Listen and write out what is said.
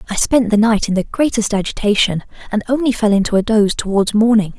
I spent the night in the greatest agitation and only fell into a doze towards morning.